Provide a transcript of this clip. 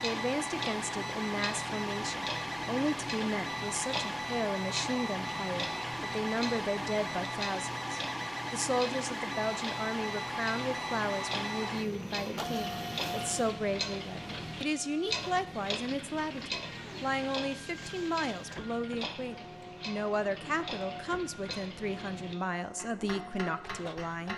They advanced against it in mass formation, only to be met with such a hail of machine gun fire that they numbered their dead by thousands. The soldiers of the Belgian army were crowned with flowers when reviewed by the king that so bravely led them. It is unique likewise in its latitude, lying only 15 miles below the equator. No other capital comes within 300 miles of the equinoctial line.